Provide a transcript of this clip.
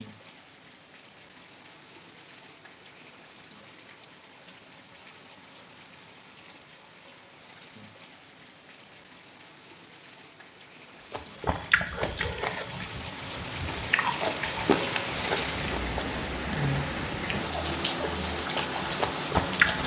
(no speech)